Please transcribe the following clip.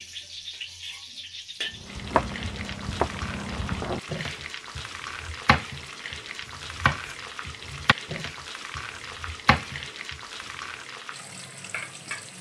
(no speech)